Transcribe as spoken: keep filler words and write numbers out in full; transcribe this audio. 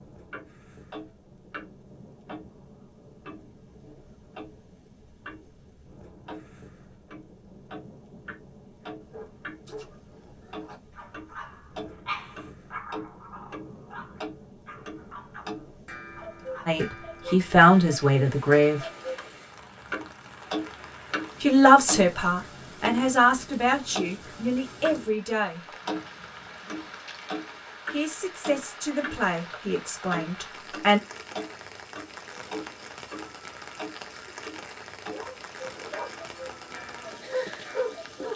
He found his way to the grave. She loves her park and has asked about you nearly every day. Here's success to the play, he exclaimed, and